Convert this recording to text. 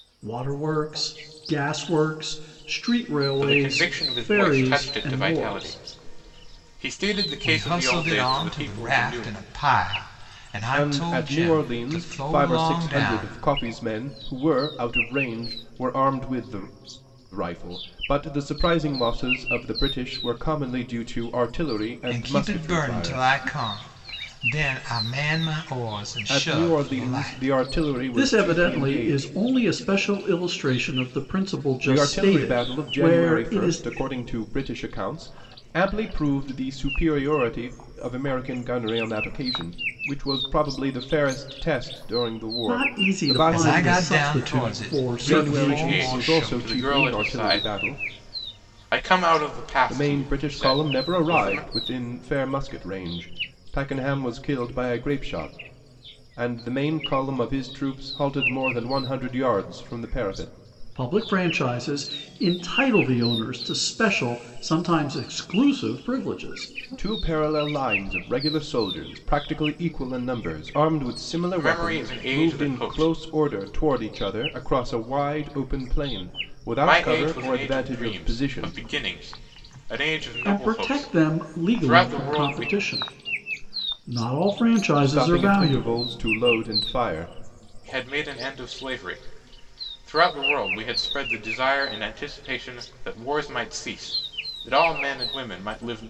waterworks, gasworks, street railways, the conviction of his voice touched it to vitality. He stated the case of the old days to the people who knew him. And at New Orleans, 500 or 600 of Coffee's men who were out of range were armed with the rifle, but the surprising losses of the British were commonly due to artillery and musketry keep it burning till I come. Then I man my oars and shove. At New Orleans, the artillery was... This evidently is only a special illustration of the principle just stated. The artillery battle of January 1st, according to British accounts, amply proved the superiority of American gunnery on that occasion, which was probably the fairest test during the war. Not easy to find a substitute for January 8th was also chiefly an artillery battle. I come out of the past. The main British column never arrived within fair musket range. Pakenham was killed by a grape shot, and the main column of his troops halted more than 100 yards from the parapet. Public franchises entitle the owners to special, sometimes exclusive, privileges. Two parallel lines of regular soldiers, practically equal in numbers, armed with similar weapons, moved in close order toward each other across a wide open plain, without cover or advantage of position. And protect them legally from competition. Not all franchises are valuable. To load and fire. Had made an end of slavery. Throughout the world we had spread the desire and anticipation that wars might cease, that all men and women might live